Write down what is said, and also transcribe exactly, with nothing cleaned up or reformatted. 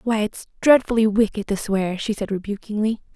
"Why, it's dreadfully wicked to swear," she said rebukingly.